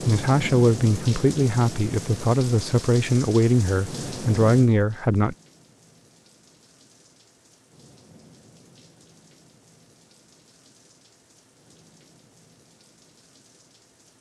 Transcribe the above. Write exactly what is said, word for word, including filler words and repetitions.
Natasha would have been completely happy if the thought of the separation awaiting her and drawing near had not